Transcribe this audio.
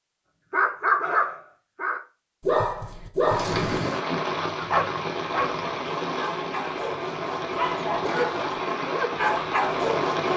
(no speech)